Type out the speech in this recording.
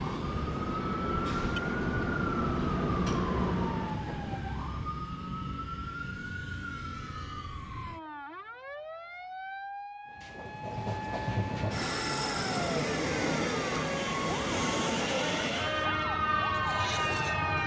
(no speech)